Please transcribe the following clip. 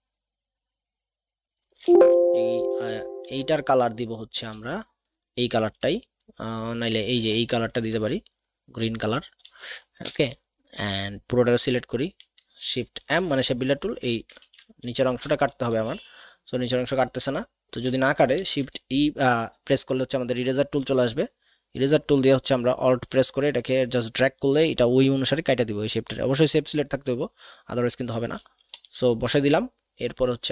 এইটার কালার দিব হচ্ছে আমরা এই কালারটাই, নাইলে এই যে এই কালারটা দিতে পারি, গ্রিন কালার। ওকে, অ্যান্ড পুরোটা সিলেক্ট করি, শিফট এম মানে শেপ বিল্ডার টুল। এই নিচের অংশটা কাটতে হবে আমার, সো নিচের অংশ কাটতেছে না। তো যদি না কাটে শিফট ই প্রেস করলে হচ্ছে আমাদের ইরেজার টুল চলে আসবে। ইরেজার টুল দিয়ে হচ্ছে আমরা অল্ট প্রেস করে এটাকে জাস্ট ড্র্যাগ করলে এটা ওই অনুসারে কাটা দিব, ওই শেপটা। অবশ্যই শেপ সিলেক্ট থাকতে হবে, আদারওয়াইজ কিন্তু হবে না। সো বসাই দিলাম। এরপর হচ্ছে